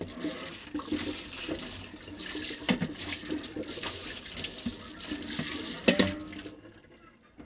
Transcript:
(no speech)